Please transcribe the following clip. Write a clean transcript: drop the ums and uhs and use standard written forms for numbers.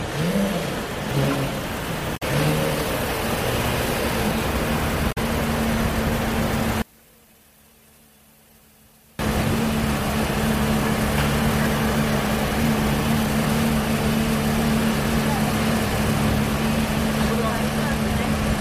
(no speech)